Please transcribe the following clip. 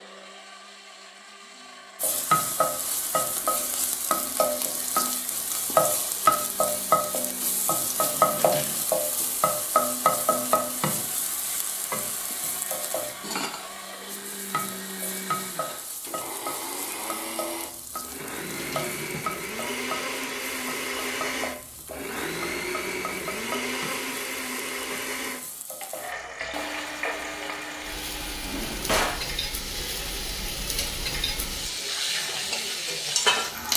(no speech)